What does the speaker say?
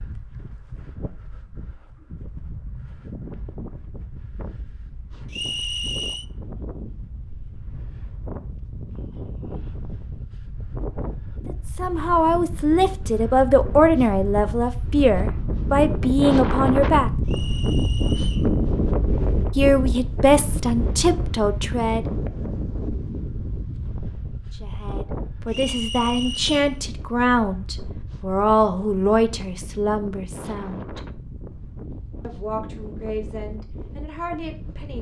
Somehow I was lifted above the ordinary level of fear by being upon your back. Here we had best on tiptoe tread. Ahead, for this is that enchanted ground where all who loiter slumber sound. I've walked from Gravesend and had hardly a penny